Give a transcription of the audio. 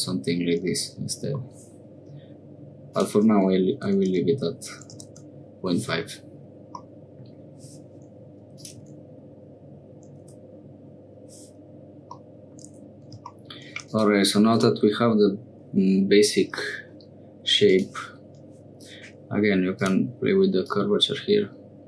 something like this instead. But for now I will leave it at 0.5. Alright, so now that we have the basic shape, again you can play with the curvature here